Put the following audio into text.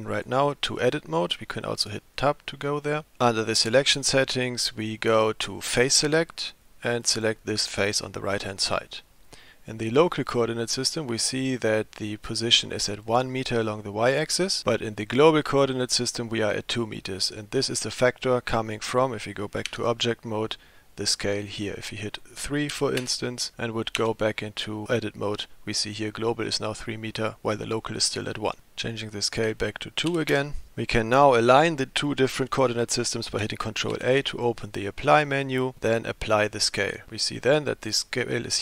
right now to edit mode. We can also hit tab to go there. Under the selection settings we go to face select and select this face on the right hand side. In the local coordinate system we see that the position is at 1 meter along the y-axis, but in the global coordinate system we are at 2 meters, and this is the factor coming from, if we go back to object mode, the scale here. If we hit 3 for instance and would go back into edit mode, we see here global is now 3 meter while the local is still at 1. Changing the scale back to 2 again. We can now align the two different coordinate systems by hitting Ctrl A to open the apply menu, then apply the scale. We see then that the scale is